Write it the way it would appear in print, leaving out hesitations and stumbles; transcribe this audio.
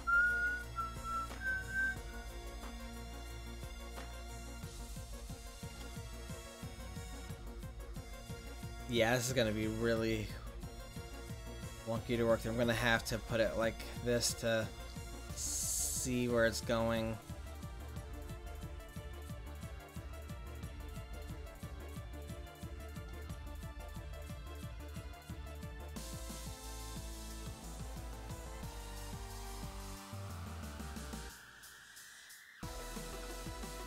Yeah, this is gonna be really wonky to work through. I'm gonna have to put it like this to see where it's going.